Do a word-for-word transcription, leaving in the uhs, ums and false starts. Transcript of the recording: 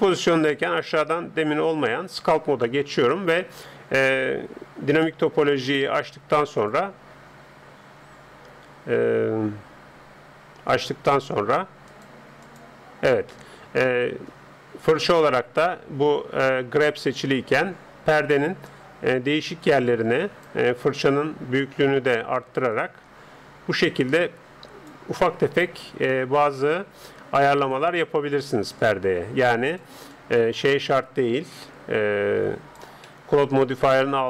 pozisyondayken aşağıdan demin olmayan scalp moda geçiyorum ve e, dinamik topolojiyi açtıktan sonra e, açtıktan sonra evet e, fırça olarak da bu e, grab seçiliyken perdenin e, değişik yerlerini e, fırçanın büyüklüğünü de arttırarak bu şekilde ufak tefek e, bazı ayarlamalar yapabilirsiniz perdeye. Yani e, şey şart değil, e, Cloud Modifier'ını al